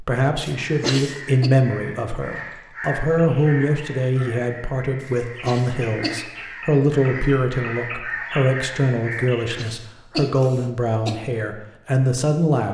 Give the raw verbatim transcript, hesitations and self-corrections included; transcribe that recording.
Perhaps he should read it in memory of her, of her whom yesterday he had parted with on the hills, her little Puritan look, her external girlishness, her golden brown hair, and the sudden laugh